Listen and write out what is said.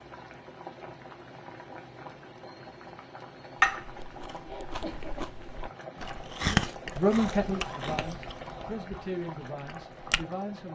Roman Catholic divines, Presbyterian divines, divines from